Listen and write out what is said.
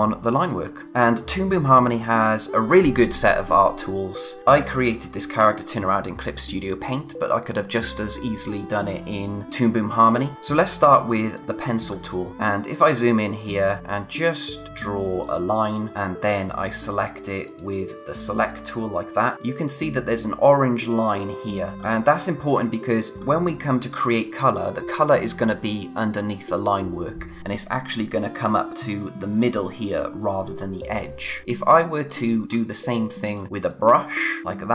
on the line work. And Toon Boom Harmony has a really good set of art tools. I created this character turnaround in Clip Studio Paint, but I could have just as easily done it in Toon Boom Harmony. So let's start with the pencil tool. And if I zoom in here and just draw a line, and then I select it with the select tool like that, you can see that there's an orange line here. And that's important because when we come to create color, the color is going to be underneath the line work, and it's actually going to come up to the middle here rather than the edge. If I were to do the same thing with a brush like that,